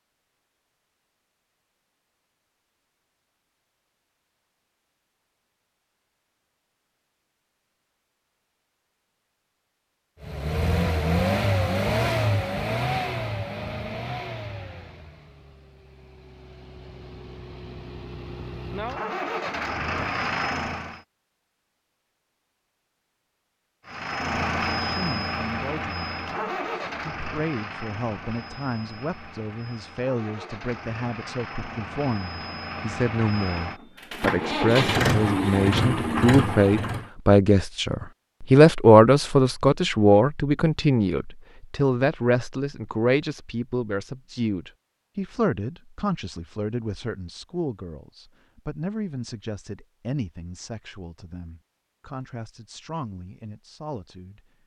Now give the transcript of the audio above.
Prayed for help and at times wept over his failures to break the habit so quickly formed. He said no more, but expressed his resignation to cruel fate by a gesture. He left orders for the Scottish War to be continued, till that restless and courageous people were subdued. He consciously flirted with certain schoolgirls, but never even suggested anything sexual to them. Contrasted strongly in its solitude